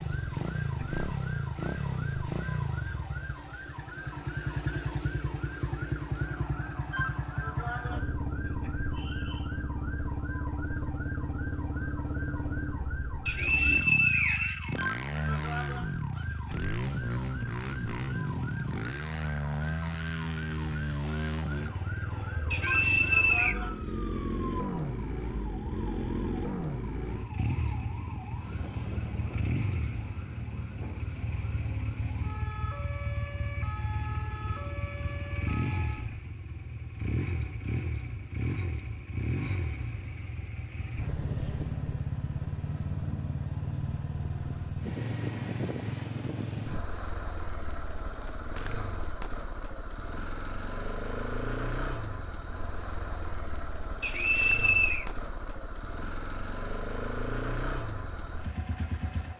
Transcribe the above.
(no speech)